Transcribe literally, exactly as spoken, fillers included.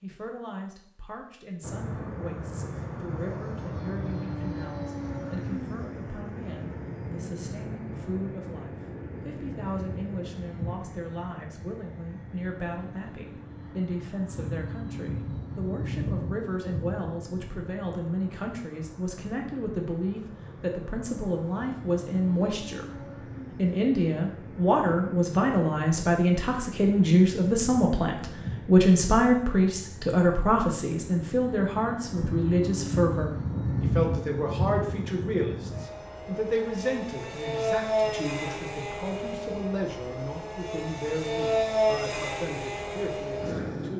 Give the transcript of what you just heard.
He fertilized parched and sun-burnt wastes through rivers and irrigating canals, and conferred upon man the sustaining food of life. Fifty thousand Englishmen lost their lives willingly near Battle Abbey, in defense of their country. The worship of rivers and wells, which prevailed in many countries, was connected with the belief that the principle of life was in moisture. In India, water was vitalized by the intoxicating juice of the soma plant, which inspired priests to utter prophecies and filled their hearts with religious fervor. He felt that they were hard-featured realists, and that they resented an exactitude which was the produce of a leisure not within their reach. But our friend was fearfully eccentric too.